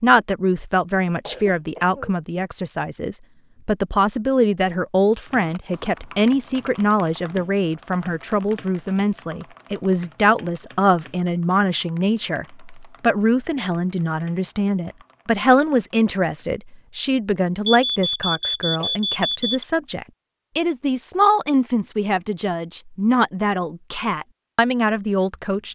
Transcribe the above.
Not that Ruth felt very much fear of the outcome of the exercises, but the possibility that her old friend had kept any secret knowledge of the raid from her troubled Ruth immensely. It was doubtless of an admonishing nature, but Ruth and Helen did not understand it. But Helen was interested. She'd begun to like this Cox girl and kept to the subject. "It is these small infants we have to judge, not that old cat." Climbing out of the old coach